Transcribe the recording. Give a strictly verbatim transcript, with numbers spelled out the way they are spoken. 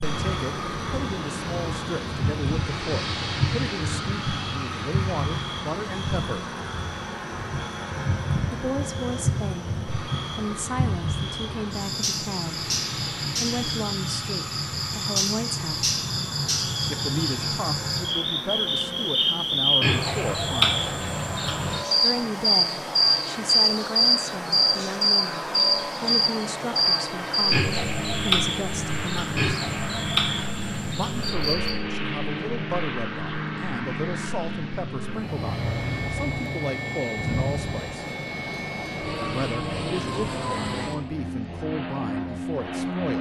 Then take it, cut it into small strips together with the pork. Put it in a steep with a little water, butter, and pepper. The boy's voice faded, and in silence the two came back to the town and went along the street to Helen White's house. If the meat is tough, it will be better to stew it half an hour before frying. During the day, she sat in the grandstand with the young man, one of the instructors from college, who was a guest of her mother's. Mutton for roasting should have a little butter rubbed on it, and a little salt and pepper sprinkled on it. Some people like cloves and allspice. However, it is difficult to corn beef in cold brine before it spoils.